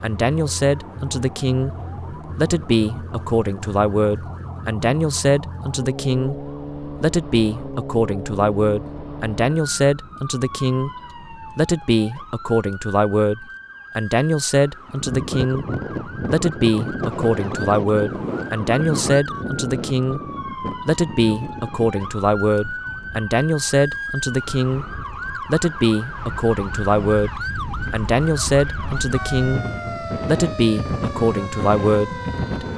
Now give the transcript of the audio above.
And Daniel said unto the king, Let it be according to thy word. And Daniel said unto the king, Let it be according to thy word. And Daniel said unto the king, Let it be according to thy word. And Daniel said unto the king, Let it be according to thy word. And Daniel said unto the king, Let it be according to thy word. And Daniel said unto the king, Let it be according to thy word. And Daniel said unto the king, Let it be according to thy word.